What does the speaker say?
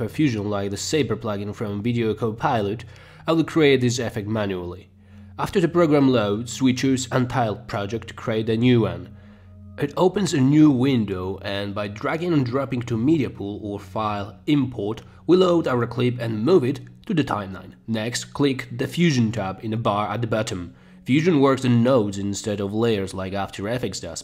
Fusion like the Saber plugin from Video Copilot, I will create this effect manually. After the program loads, we choose Untiled Project to create a new one. It opens a new window, and by dragging and dropping to Media Pool or File Import, we load our clip and move it to the timeline. Next, click the Fusion tab in the bar at the bottom. Fusion works on nodes instead of layers like After Effects does.